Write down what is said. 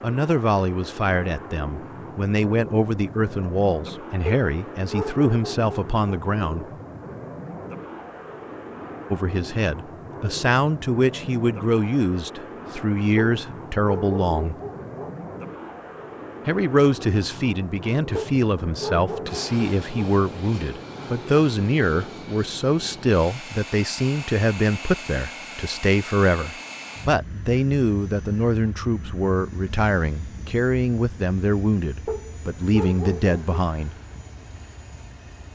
Another volley was fired at them when they went over the earthen walls, and Harry, as he threw himself upon the ground over his head, a sound to which he would grow used through years terrible long. Harry rose to his feet and began to feel of himself to see if he were wounded, but those nearer were so still that they seemed to have been put there to stay forever. But they knew that the Northern troops were retiring, carrying with them their wounded, but leaving the dead behind.